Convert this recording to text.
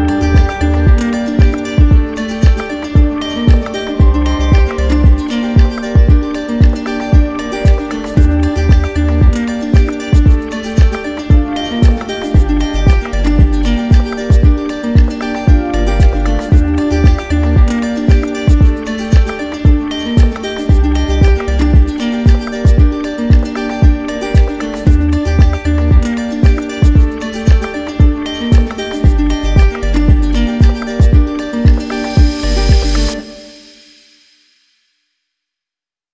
(no speech)